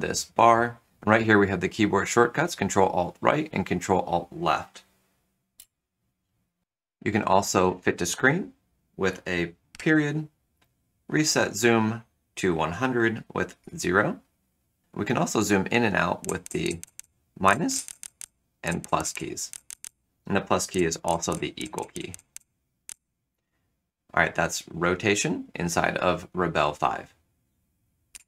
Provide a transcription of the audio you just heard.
this bar. And right here we have the keyboard shortcuts, Control-Alt-Right and Control-Alt-Left. You can also fit to screen with a period, reset zoom to 100 with 0. We can also zoom in and out with the minus and plus keys. And the plus key is also the equal key. All right, that's rotation inside of Rebelle 5.